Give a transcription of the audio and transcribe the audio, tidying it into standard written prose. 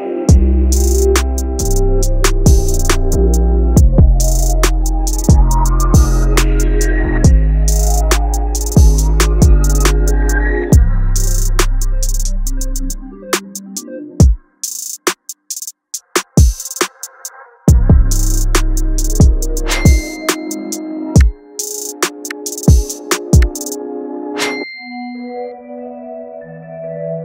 (no speech)